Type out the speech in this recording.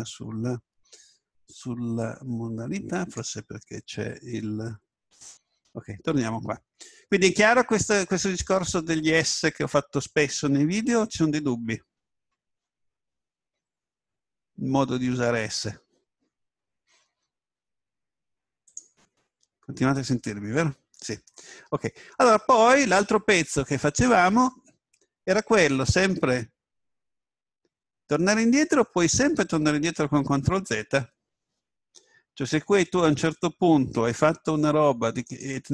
sulla modalità, forse perché c'è il... Ok, torniamo qua. Quindi è chiaro questo discorso degli S che ho fatto spesso nei video? Ci sono dei dubbi? Il modo di usare S. Continuate a sentirmi, vero? Sì. Ok. Allora, poi l'altro pezzo che facevamo era quello, sempre tornare indietro, puoi sempre tornare indietro con CTRL Z. Cioè se qui tu a un certo punto hai fatto una roba e